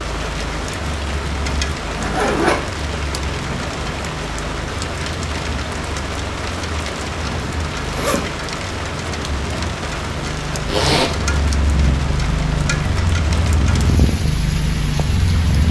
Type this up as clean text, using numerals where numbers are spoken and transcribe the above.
(no speech)